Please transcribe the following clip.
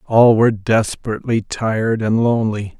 All were desperately tired and lonely.